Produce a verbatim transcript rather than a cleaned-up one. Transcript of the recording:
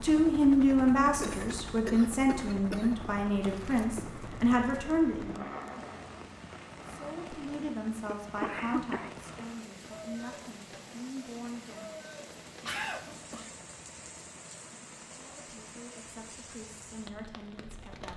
Two Hindu ambassadors who had been sent to England by a native prince and had returned to England. So polluted themselves by contact with strangers that nothing but inborn damage. All the people except the priests and their attendants kept out.